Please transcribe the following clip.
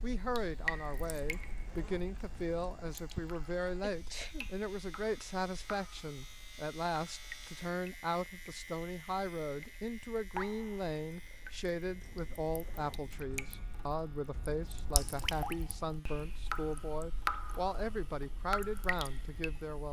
We hurried on our way, beginning to feel as if we were very late, and it was a great satisfaction, at last, to turn out of the stony high road into a green lane shaded with old apple trees, odd with a face like a happy, sunburnt schoolboy, while everybody crowded round to give their welcome.